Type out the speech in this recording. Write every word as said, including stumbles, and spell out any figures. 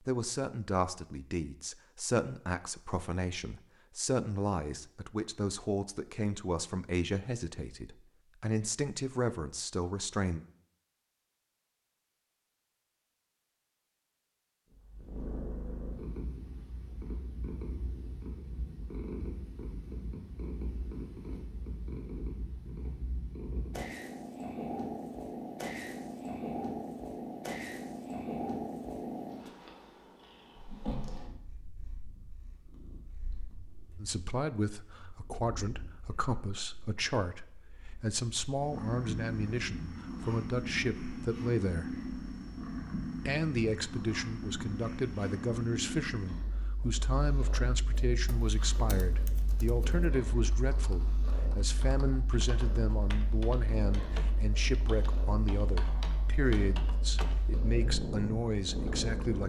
There were certain dastardly deeds, certain acts of profanation, certain lies at which those hordes that came to us from Asia hesitated. An instinctive reverence still restrained. Supplied with a quadrant, a compass, a chart, and some small arms and ammunition from a Dutch ship that lay there. And the expedition was conducted by the governor's fishermen, whose time of transportation was expired. The alternative was dreadful, as famine presented them on the one hand and shipwreck on the other. Periods, it makes a noise exactly like